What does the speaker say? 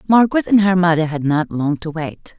Margaret and her mother had not long to wait.